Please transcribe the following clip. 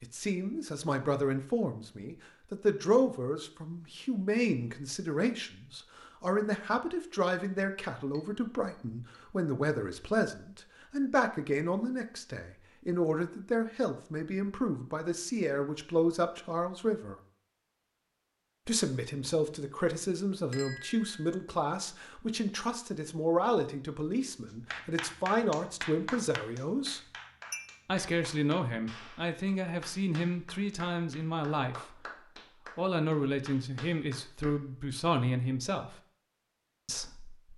It seems, as my brother informs me, that the drovers, from humane considerations, are in the habit of driving their cattle over to Brighton when the weather is pleasant, and back again on the next day, in order that their health may be improved by the sea air which blows up Charles River. To submit himself to the criticisms of an obtuse middle class which entrusted its morality to policemen and its fine arts to impresarios? I scarcely know him. I think I have seen him 3 times in my life. All I know relating to him is through Busoni and himself.